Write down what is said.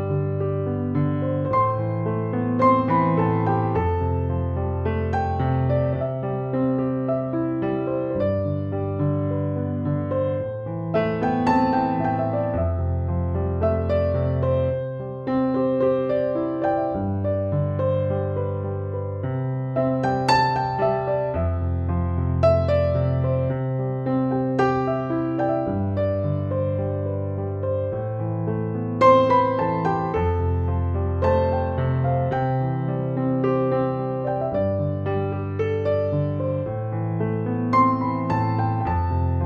(no speech)